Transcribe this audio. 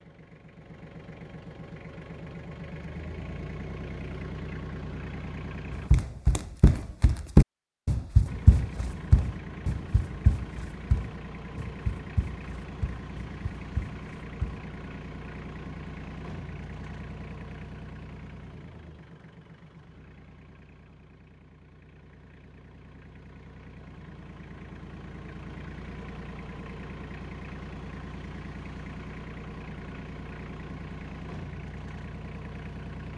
(no speech)